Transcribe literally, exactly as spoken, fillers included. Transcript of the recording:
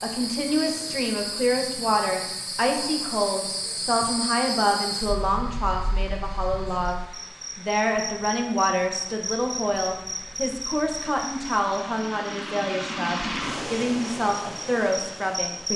A continuous stream of clearest water, icy cold, fell from high above into a long trough made of a hollow log. There, at the running water, stood little Hoyle. His coarse cotton towel hung on an azalea shrub, giving himself a thorough scrubbing.